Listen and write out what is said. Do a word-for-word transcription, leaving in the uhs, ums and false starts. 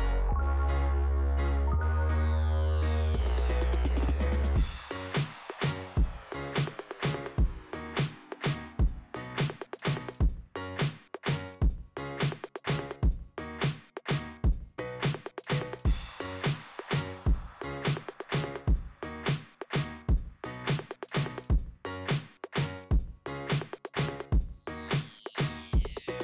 (no speech)